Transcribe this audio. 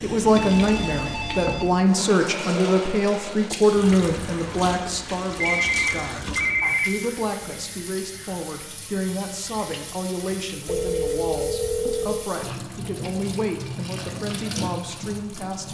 It was like a nightmare, that blind search under the pale three-quarter moon and the black, star-blotched sky. Through the blackness, he raced forward, hearing that sobbing ululation within the walls. Upright, he could only wait and let the frenzied mob stream past him.